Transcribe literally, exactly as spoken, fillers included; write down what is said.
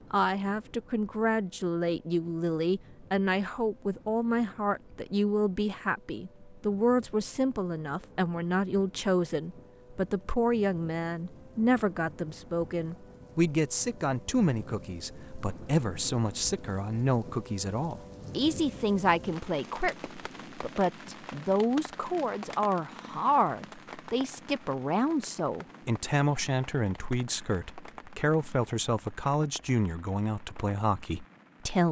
I have to congratulate you, Lily, and I hope with all my heart that you will be happy." The words were simple enough and were not ill-chosen, but the poor young man never got them spoken. "We'd get sick on too many cookies, but ever so much sicker on no cookies at all. Easy things I can play quick, but those chords are hard. They skip around so." In tam o' shanter and tweed skirt, Carol felt herself a college junior going out to play hockey. "Tell